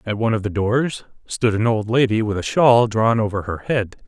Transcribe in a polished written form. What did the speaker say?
At one of the doors stood an old lady with a shawl drawn over her head.